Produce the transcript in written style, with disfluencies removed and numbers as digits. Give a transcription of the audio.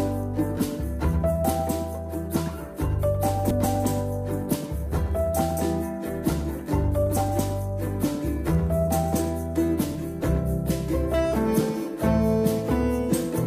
(no speech)